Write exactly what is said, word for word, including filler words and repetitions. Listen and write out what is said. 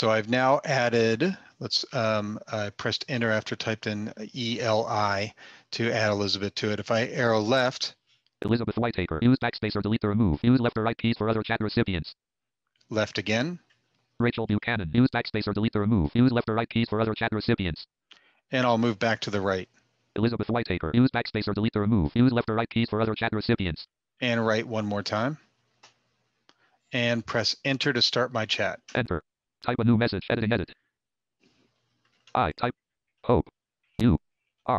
So I've now added, let's, um, I pressed enter after typed in E L I to add Elizabeth to it. If I arrow left. Elizabeth Whitaker, use backspace or delete to remove. Use left or right keys for other chat recipients. Left again. Rachel Buchanan, use backspace or delete to remove. Use left or right keys for other chat recipients. And I'll move back to the right. Elizabeth Whitaker, use backspace or delete to remove. Use left or right keys for other chat recipients. And right one more time. And press enter to start my chat. Enter. Type a new message. Editing edit. I type hope. U R